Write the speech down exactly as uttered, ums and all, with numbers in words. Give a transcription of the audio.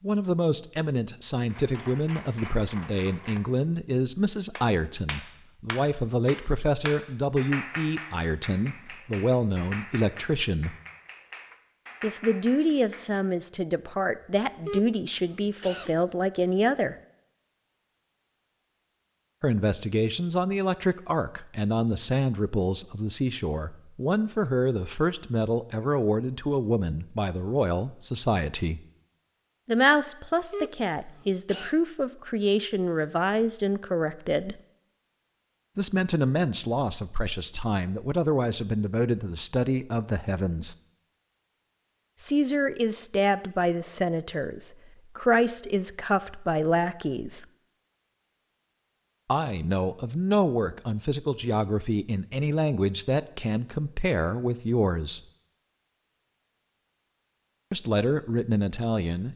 One of the most eminent scientific women of the present day in England is Missus Ayrton, the wife of the late Professor W E Ayrton, the well-known electrician. If the duty of some is to depart, that duty should be fulfilled like any other. Her investigations on the electric arc and on the sand ripples of the seashore won for her the first medal ever awarded to a woman by the Royal Society. The mouse plus the cat is the proof of creation revised and corrected. This meant an immense loss of precious time that would otherwise have been devoted to the study of the heavens. Caesar is stabbed by the senators. Christ is cuffed by lackeys. I know of no work on physical geography in any language that can compare with yours. First letter, written in Italian,